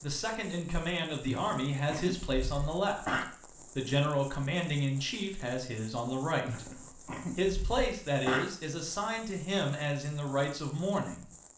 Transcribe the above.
The second in command of the army has his place on the left. The general commanding in chief has his on the right. His place, that is assigned to him as in the rites of mourning.